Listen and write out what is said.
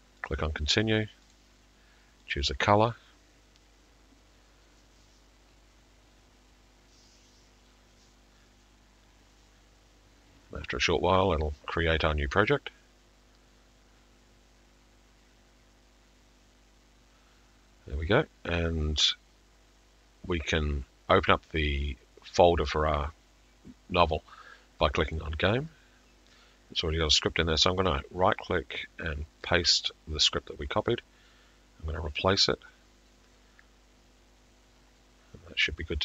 Click on continue, choose a color, after a short while it'll create our new project. There we go, and we can open up the folder for our novel by clicking on game. It's already got a script in there, so I'm going to right click and paste the script that we copied. I'm going to replace it. And that should be good